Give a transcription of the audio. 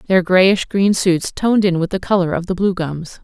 Their grayish-green suits toned in with the color of the blue gums.